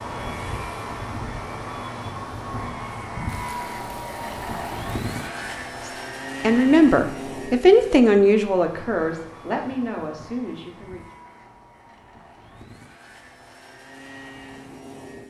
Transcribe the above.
And remember, if anything unusual occurs, let me know as soon as you can reach me.